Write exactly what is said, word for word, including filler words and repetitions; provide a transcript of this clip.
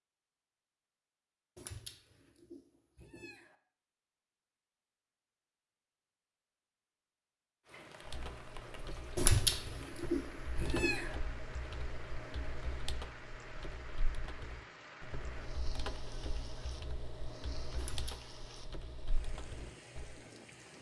(no speech)